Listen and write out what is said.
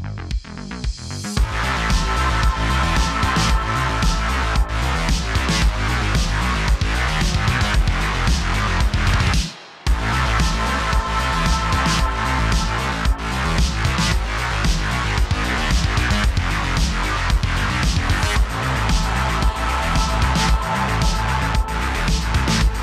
(no speech)